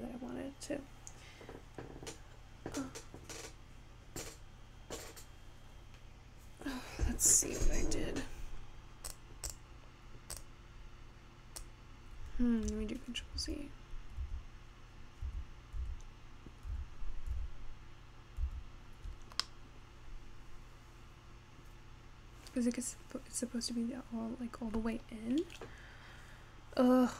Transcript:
that I wanted to. Let's see what I did. Let me do Control-Z. Because it's supposed to be all the way in. Ugh.